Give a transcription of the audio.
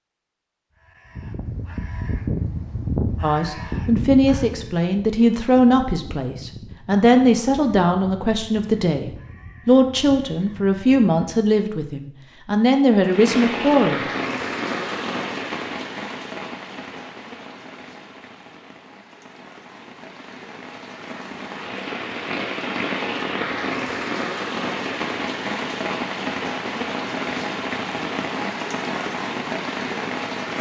Ice, and Phineas explained that he had thrown up his place, and then they settled down on the question of the day. Lord Chiltern for a few months had lived with him, and then there had arisen a quarrel.